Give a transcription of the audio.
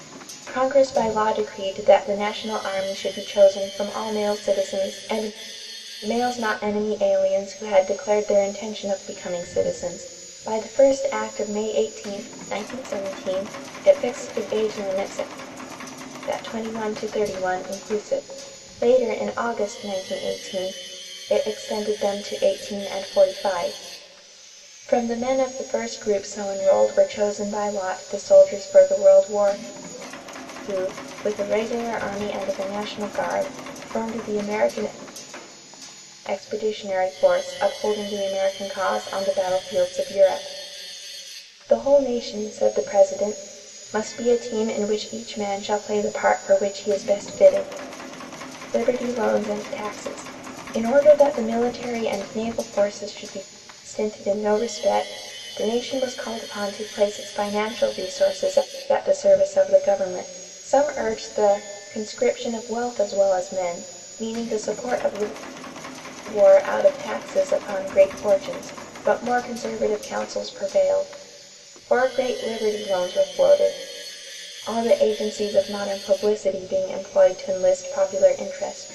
Congress by law decreed that the national army should be chosen from all male citizens and males not enemy aliens who had declared their intention of becoming citizens. By the first act of May 18, 1917, it fixed the age limits at 21 to 31 inclusive. Later, in August 1918, it extended them to 18 and 45. From the men of the first group so enrolled were chosen by lot the soldiers for the World War, who, with the regular army and the National Guard, formed the American Expeditionary Force upholding the American cause on the battlefields of Europe. The whole nation, said the President, must be a team in which each man shall play the part for which he is best fitted. Liberty loans and taxes. In order that the military and naval forces should be stinted in no respect, the nation was called upon to place its financial resources at the service of the government. Some urged the conscription of wealth as well as men, meaning the support of the war out of taxes upon great fortunes, but more conservative counsels prevailed. 4 great liberty loans were floated, all the agencies of modern publicity being employed to enlist popular interest.